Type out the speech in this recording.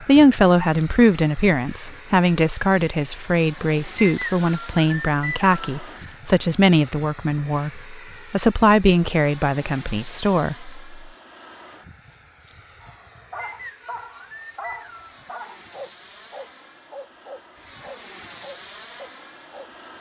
The young fellow had improved in appearance, having discarded his frayed gray suit for one of plain brown khaki, such as many of the workmen wore, a supply being carried by the company's store.